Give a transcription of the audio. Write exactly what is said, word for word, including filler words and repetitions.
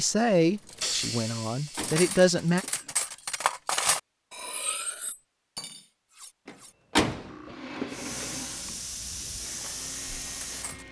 say, she went on, that it doesn't matter.